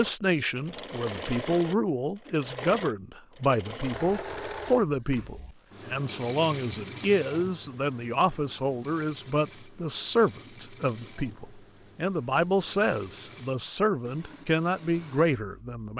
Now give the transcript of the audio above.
This nation, where the people rule, is governed by the people, for the people. And so long as it is, then the office holder is but the servant of the people. And the Bible says, the servant cannot be greater than the